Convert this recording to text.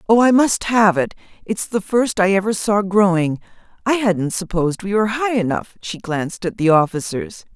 Oh, I must have it. It's the first I ever saw growing. I hadn't supposed we were high enough. She glanced at the officers.